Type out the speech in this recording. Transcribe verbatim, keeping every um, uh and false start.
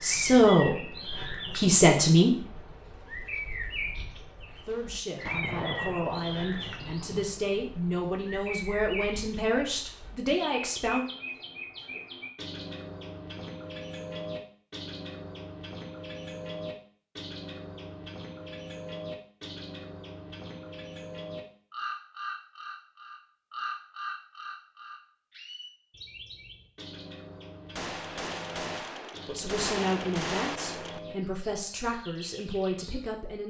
So, he said to me, third ship on Vanikoro Island, and to this day, nobody knows where it went and perished. The day I expound... What's a whistle now in advance, and professed trackers employed to pick up and